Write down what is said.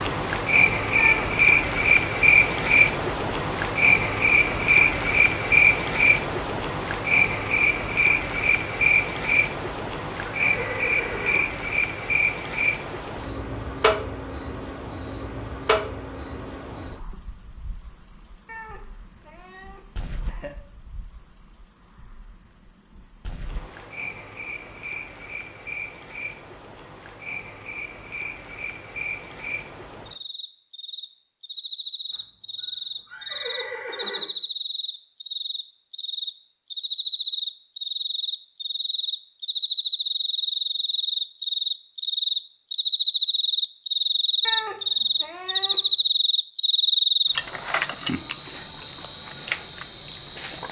(no speech)